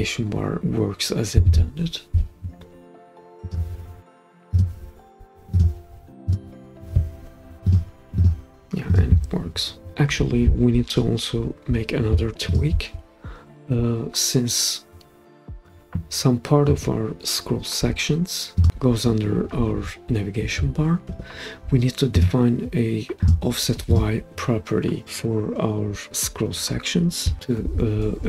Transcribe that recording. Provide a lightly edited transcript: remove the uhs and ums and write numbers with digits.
bar works as intended. Yeah, and it works. Actually, we need to also make another tweak, since some part of our scroll sections goes under our navigation bar. We need to define a offset Y property for our scroll sections to